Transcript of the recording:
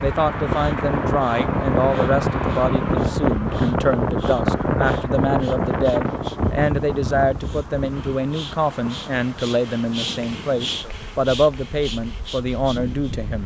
They thought to find them dry, and all the rest of the body consumed and turned to dust, after the manner of the dead, and they desired to put them into a new coffin, and to lay them in the same place, but above the pavement, for the honor due to him.